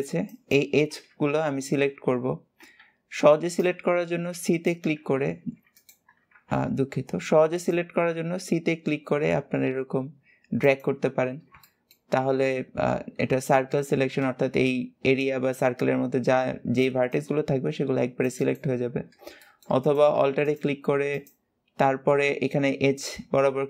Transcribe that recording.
এই এজ গুলো আমি সিলেক্ট করব সহজে সিলেক্ট করার জন্য সি তে ক্লিক করে সহজে সিলেক্ট করার জন্য সি তে ক্লিক করে আপনারা এরকম ড্র্যাগ করতে পারেন তাহলে এটা সার্কেল সিলেকশন অর্থাৎ এই এরিয়া বা সার্কেলের মধ্যে যে ভার্টেক্স গুলো থাকবে সেগুলো একবারে সিলেক্ট হয়ে যাবে অথবা অল্টারে ক্লিক করে তারপরে এখানে এজ বরাবর